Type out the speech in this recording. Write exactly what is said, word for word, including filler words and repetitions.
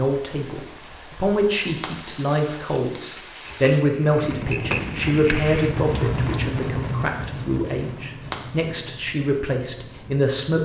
old table, upon which she heaped live coals. Then with melted pitcher she repaired a goblet which had become cracked through age. Next she replaced, in the smoke